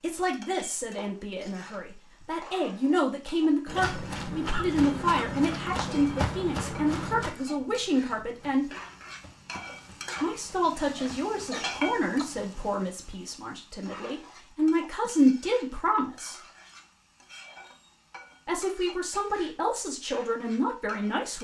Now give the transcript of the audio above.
"It's like this," said Anthea in a hurry. "That egg, you know, that came in the carpet. We put it in the fire, and it hatched into the phoenix, and the carpet was a wishing carpet, and—" "My stall touches yours at the corner," said poor Miss Peasmarsh timidly, "and my cousin did promise." "As if we were somebody else's children and not very nice